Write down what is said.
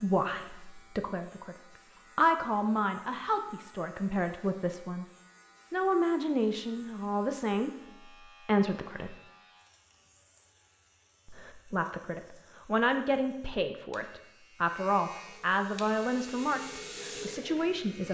"Why," declared the Critic, "I call mine a healthy story compared with this one." "No imagination, all the same," answered the Critic. Laughed the Critic, "when I'm getting paid for it. After all, as the violinist remarked, the situation is